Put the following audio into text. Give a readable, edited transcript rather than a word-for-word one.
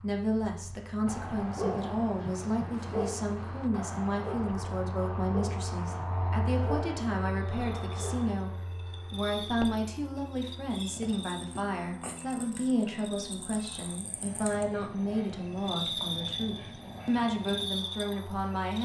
Nevertheless, the consequence of it all was likely to be some coolness in my feelings towards both my mistresses. At the appointed time, I repaired to the casino, where I found my two lovely friends sitting by the fire. That would be a troublesome question if I had not made it a law to tell the truth. Imagine both of them thrown upon my head.